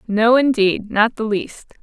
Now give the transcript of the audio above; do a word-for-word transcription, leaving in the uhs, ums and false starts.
No, indeed, not the least.